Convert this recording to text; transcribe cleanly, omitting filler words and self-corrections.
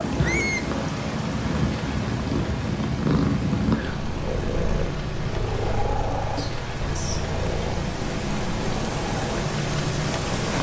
(no speech)